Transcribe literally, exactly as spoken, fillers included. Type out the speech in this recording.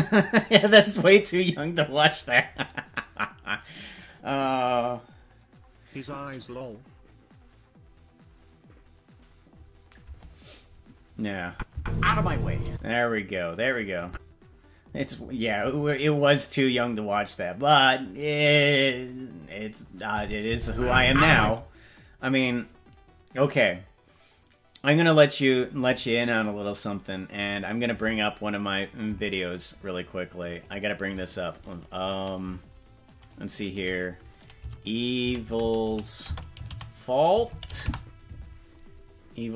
Yeah, that's way too young to watch that. uh, His eyes lol. Yeah. Out of my way. There we go. There we go. It's yeah. It was too young to watch that, but it, it's uh, it is who I am now. I mean, okay. I'm gonna let you let you in on a little something, and I'm gonna bring up one of my videos really quickly. I gotta bring this up. Um, let's see here. Evil's Fault.